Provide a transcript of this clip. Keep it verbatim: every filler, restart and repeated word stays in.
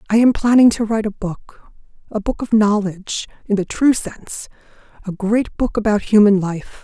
I am planning to write a book, a book of knowledge in the true sense, a great book about human life.